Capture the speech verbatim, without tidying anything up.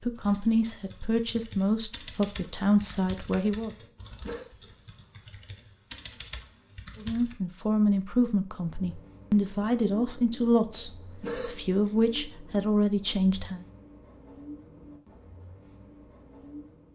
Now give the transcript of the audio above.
Two companies had purchased most of the town site where he worked. Buildings and form an improvement company and divided off into lots, a few of which had already changed hands.